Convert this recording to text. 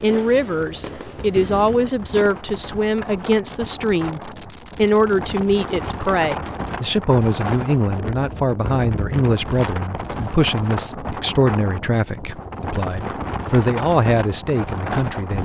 In rivers, it is always observed to swim against the stream in order to meet its prey. The shipowners of New England were not far behind their English brethren in pushing this extraordinary traffic, he replied, for they all had a stake in the country they